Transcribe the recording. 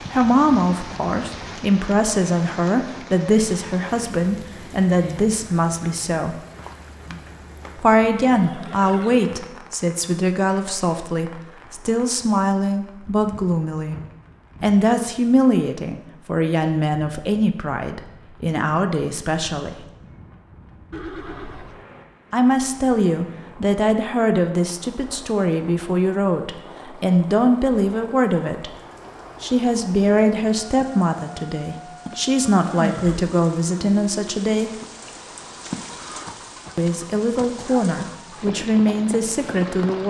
Her mama, of course, impresses on her that this is her husband and that this must be so. "Farigan, I'll wait," said Svidrigailov softly, still smiling, but gloomily. And that's humiliating for a young man of any pride, in our day especially. "I must tell you that I'd heard of this stupid story before you wrote, and don't believe a word of it. She has buried her stepmother today. She's not likely to go visiting on such a day. There is a little corner which remains a secret to the world.